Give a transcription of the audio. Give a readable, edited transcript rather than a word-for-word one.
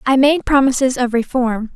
I made promises of reform.